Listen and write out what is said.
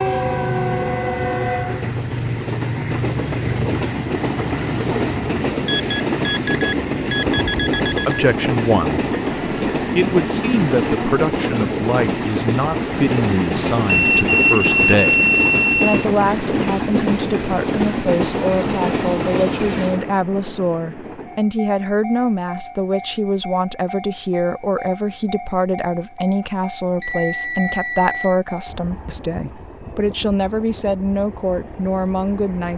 Objection 1. It would seem that the production of light is not fittingly assigned to the first day. And at the last it happened him to depart from a place or a castle, the which was named Abylasor. And he had heard no mass, the which he was wont ever to hear, or ever he departed out of any castle or place, and kept that for a custom this day. But it shall never be said in no court, nor among good knights,